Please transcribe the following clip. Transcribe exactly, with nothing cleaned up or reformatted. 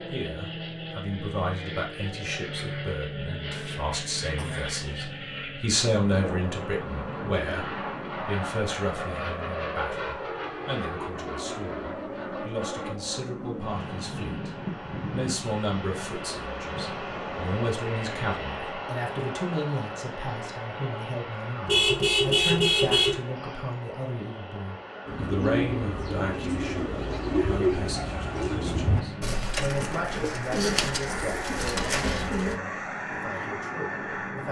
Here, having provided about eighty ships of burden and fast-sailing vessels, he sailed over into Britain, where, being first roughly handled in a battle, and then caught in a storm, he lost a considerable part of his fleet, no small number of foot soldiers, and almost all his cavalry. And after the two main knights had passed on whom I held my eye, I turned back to look upon the other evilborn. The reign of Diocletian, how persecuted the Christians. And as much as the rest of this book, if I hear true,